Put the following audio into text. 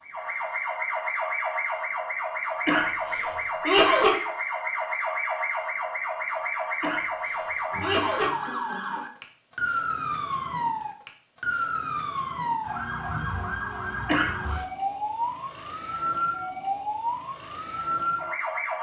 (no speech)